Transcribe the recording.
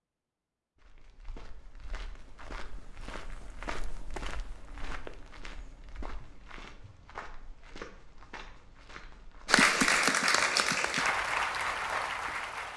(no speech)